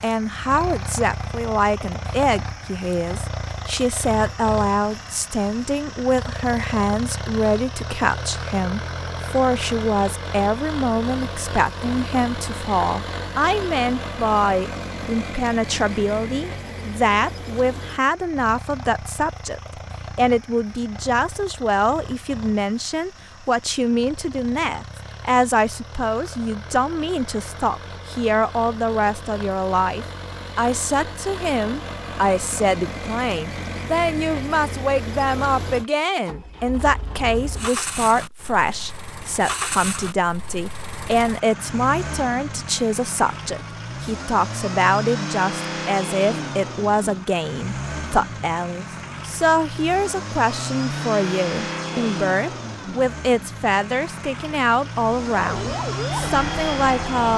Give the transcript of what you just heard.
And how exactly like an egg he is, she said aloud, standing with her hands ready to catch him, for she was every moment expecting him to fall. I meant by impenetrability that we've had enough of that subject, and it would be just as well if you'd mention what you mean to do next, as I suppose you don't mean to stop here all the rest of your life. I said to him, I said it plain, then you must wake them up again. In that case we start fresh, said Humpty Dumpty, and it's my turn to choose a subject. He talks about it just as if it was a game, thought Alice. So here's a question for you. In birth, with its feathers sticking out all around, something like a